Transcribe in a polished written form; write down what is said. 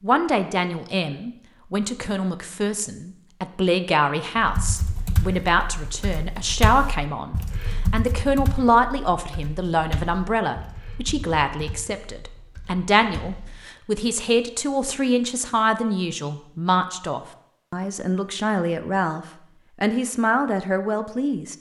One day Daniel M. went to Colonel McPherson at Blairgowrie House. When about to return, a shower came on, and the Colonel politely offered him the loan of an umbrella, which he gladly accepted. And Daniel, with his head 2 or 3 inches higher than usual, marched off. And looked shyly at Ralph, and he smiled at her well pleased.